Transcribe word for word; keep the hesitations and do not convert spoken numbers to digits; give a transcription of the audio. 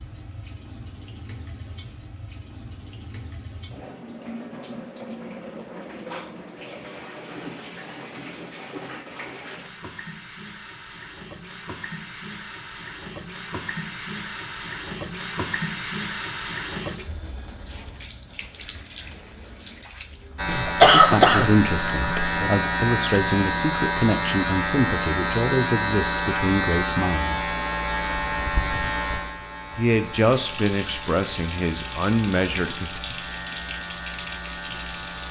This fact is interesting, as illustrating the secret connection and sympathy which always exist between great minds. He had just been expressing his unmeasured